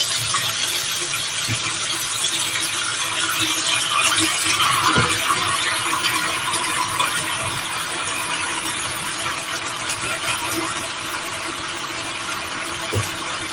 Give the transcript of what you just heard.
(no speech)